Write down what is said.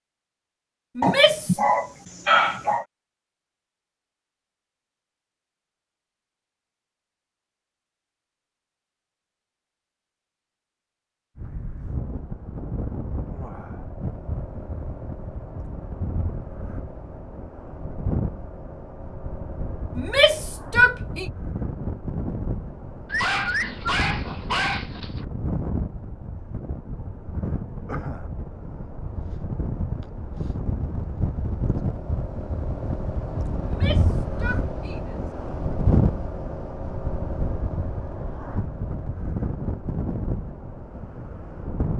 Miss! Mr. P.